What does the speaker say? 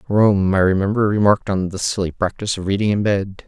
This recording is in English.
Rome, I remember, remarked on the silly practice of reading in bed.